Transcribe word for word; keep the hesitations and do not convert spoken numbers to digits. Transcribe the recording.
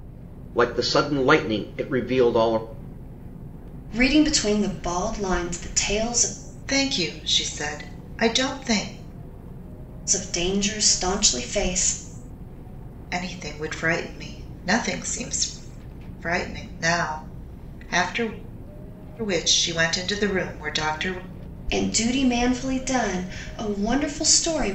Like the sudden lightning, it revealed all. Reading between the bald lines the tales of... Thank you, she said. I don't think... of dangers staunchly faced. Anything would frighten me. Nothing seems frightening now. After which she went into the room where Doctor... And duty manfully done, a wonderful story